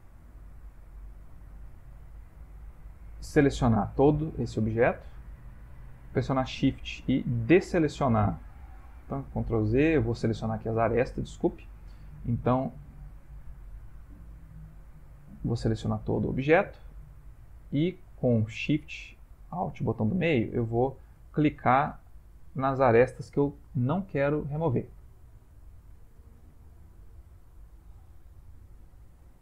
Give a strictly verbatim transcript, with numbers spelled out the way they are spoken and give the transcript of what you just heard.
selecionar todo esse objeto, pressionar Shift e desselecionar. Então, control Z, eu vou selecionar aqui as arestas, desculpe. Então, vou selecionar todo o objeto e com Shift, Alt, botão do meio, eu vou clicar nas arestas que eu não quero remover.